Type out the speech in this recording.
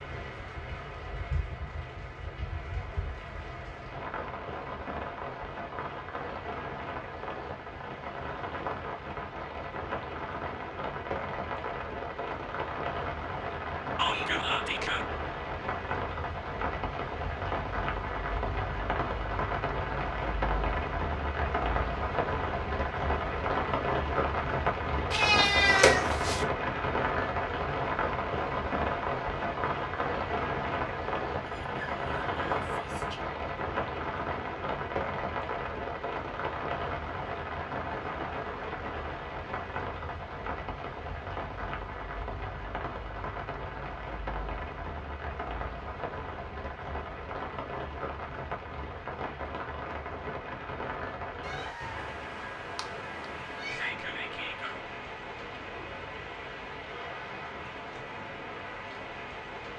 (no speech)